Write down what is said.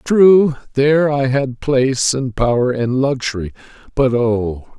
True, there I had place and power and luxury, but oh,